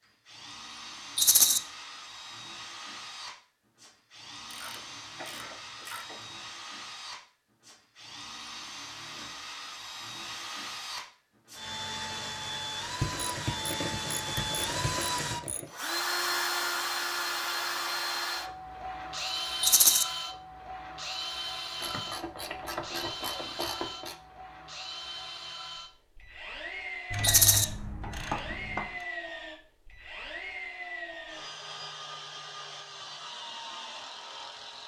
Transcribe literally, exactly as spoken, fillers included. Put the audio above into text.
(no speech)